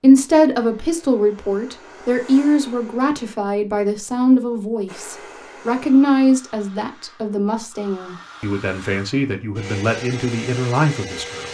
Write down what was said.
Instead of a pistol report, their ears were gratified by the sound of a voice, recognized as that of the Mustanger. You would then fancy that you had been let into the inner life of this girl.